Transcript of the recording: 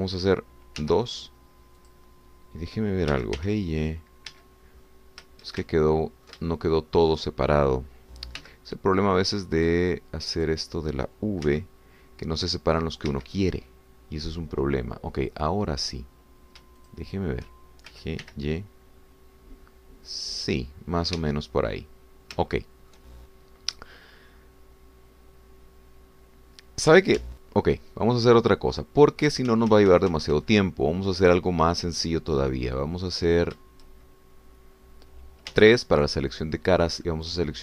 Vamos a hacer 2. Y déjeme ver algo. Hey, es que no quedó todo separado. Es el problema a veces de hacer esto de la V, que no se separan los que uno quiere. Y eso es un problema. Ok, ahora sí. Déjeme ver. G, sí, más o menos por ahí. Ok. ¿Sabe qué? Ok, vamos a hacer otra cosa, porque si no nos va a llevar demasiado tiempo. Vamos a hacer algo más sencillo todavía. Vamos a hacer 3 para la selección de caras y vamos a